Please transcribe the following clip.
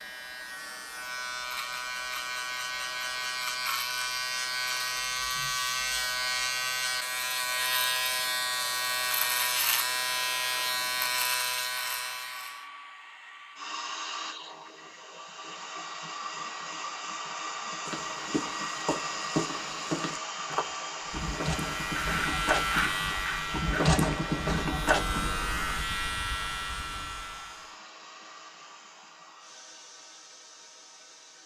(no speech)